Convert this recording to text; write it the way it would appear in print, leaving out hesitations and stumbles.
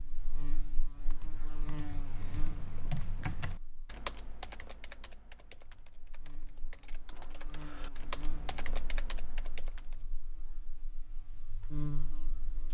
(no speech)